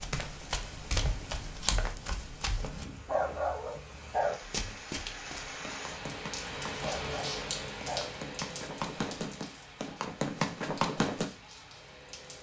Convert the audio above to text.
(no speech)